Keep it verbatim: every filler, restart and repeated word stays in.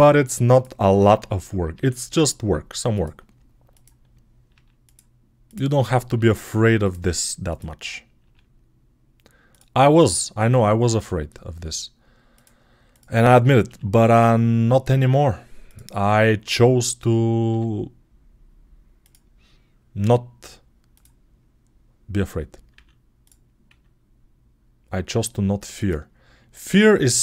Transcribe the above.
but it's not a lot of work. It's just work, some work. You don't have to be afraid of this that much. I was, I know I was afraid of this. And I admit it, but uh, not anymore. I chose to not be afraid. I chose to not fear. Fear is